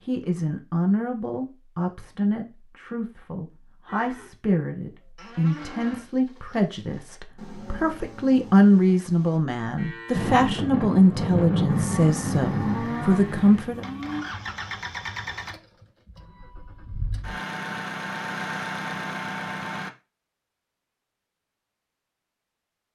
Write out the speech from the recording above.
He is an honorable, obstinate, truthful, high-spirited, intensely prejudiced, perfectly unreasonable man. The fashionable intelligence says so, for the comfort of...